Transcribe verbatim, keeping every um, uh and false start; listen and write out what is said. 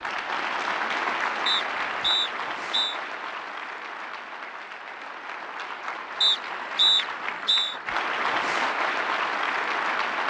(no speech)